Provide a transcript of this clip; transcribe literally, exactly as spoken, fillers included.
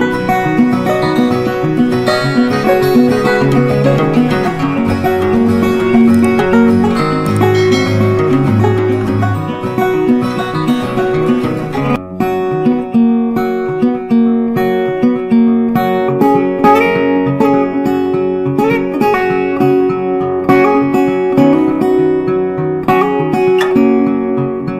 (no speech)